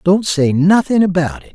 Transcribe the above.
Don't say nothing about it.